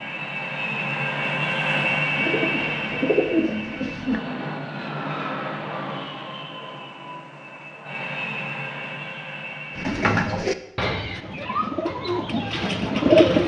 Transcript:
(no speech)